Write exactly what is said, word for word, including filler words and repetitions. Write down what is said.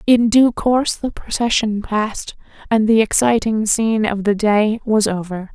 In due course the procession passed, and the exciting scene of the day was over.